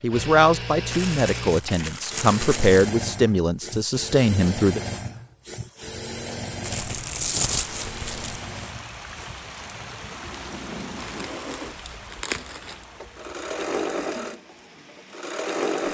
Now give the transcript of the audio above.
He was roused by 2 medical attendants, come prepared with stimulants to sustain him through the...